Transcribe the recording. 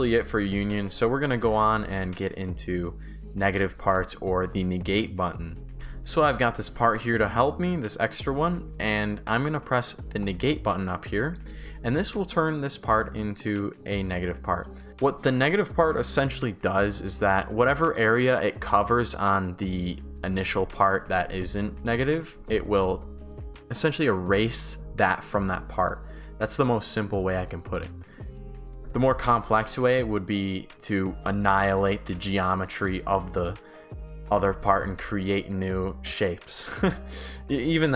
it for union, so we're gonna go on and get into negative parts, or the negate button. So I've got this part here to help me, this extra one, and I'm gonna press the negate button up here, and this will turn this part into a negative part. What the negative part essentially does is that whatever area it covers on the initial part that isn't negative, it will essentially erase that from that part. That's the most simple way I can put it. The more complex way would be to annihilate the geometry of the other part and create new shapes. Even